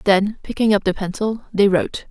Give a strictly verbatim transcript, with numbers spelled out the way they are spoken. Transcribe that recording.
Then, picking up the pencil, they wrote,